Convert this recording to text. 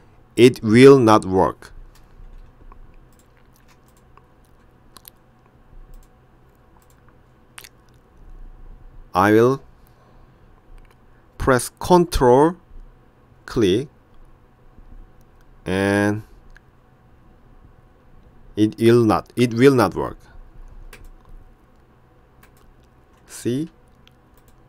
It will not work. I will press Ctrl, click, and it will not work. See?